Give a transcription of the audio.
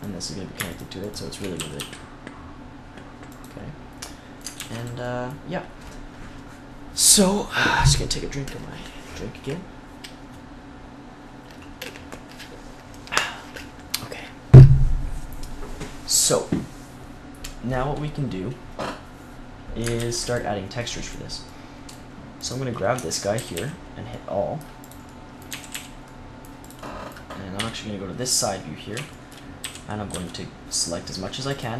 and this is going to be connected to it, so it's really okay. And yeah, so I'm just going to take a drink of my drink again. Okay, so now what we can do is start adding textures for this. So I'm going to grab this guy here and hit all. And I'm actually going to go to this side view here, and I'm going to select as much as I can